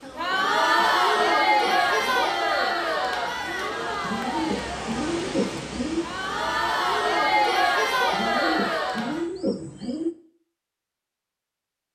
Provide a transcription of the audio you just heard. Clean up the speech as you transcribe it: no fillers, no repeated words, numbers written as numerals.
(no speech)